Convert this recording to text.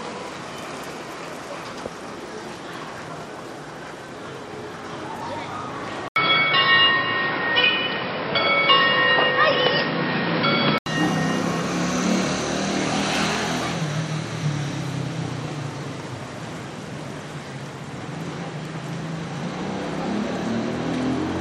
(no speech)